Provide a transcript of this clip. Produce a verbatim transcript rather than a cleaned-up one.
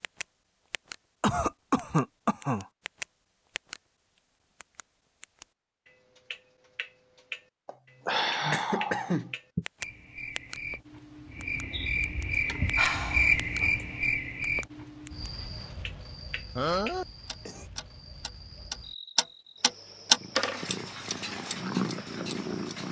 Huh?